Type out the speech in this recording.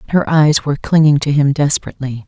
Her eyes were clinging to him desperately.